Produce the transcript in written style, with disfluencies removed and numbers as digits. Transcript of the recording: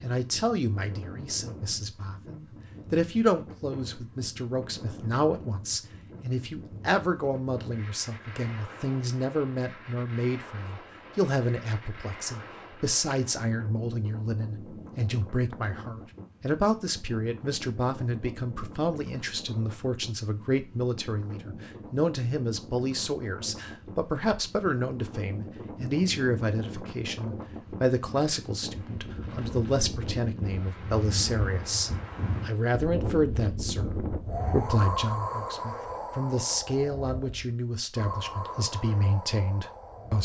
And I tell you, my dearie," said Mrs. Boffin, "that if you don't close with Mr. Rokesmith now at once, and if you ever go a muddling yourself again with things never meant nor made for you, you'll have an apoplexy, besides iron moulding your linen, and you'll break my heart." At about this period Mr. Boffin had become profoundly interested in the fortunes of a great military leader, known to him as Bully Sawyers, but perhaps better known to fame, and easier of identification, by the classical student under the less Britannic name of Belisarius. "I rather inferred that, sir," replied John Rokesmith, "from the scale on which your new establishment is to be maintained."